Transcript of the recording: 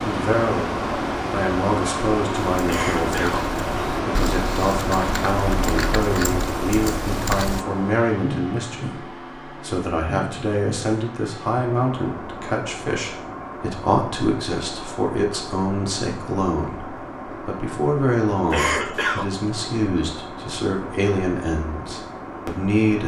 Verily, I am well disposed to my natural fate, because it doth not count on hurrying to leave me time for merriment and mischief, so that I have today ascended this high mountain to catch fish. It ought to exist for its own sake alone, but before very long it is misused to serve alien ends. Of need